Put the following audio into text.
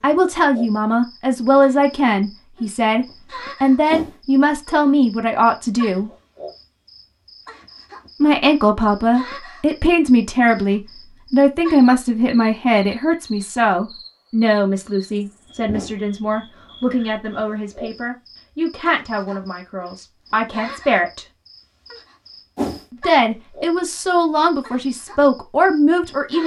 "I will tell you, Mamma, as well as I can," he said, "and then you must tell me what I ought to do." "My ankle, Papa. It pains me terribly, and I think I must have hit my head. It hurts me so." "No, Miss Lucy," said Mr. Dinsmore, looking at them over his paper. "You can't have one of my curls. I can't spare it." Then it was so long before she spoke or moved or even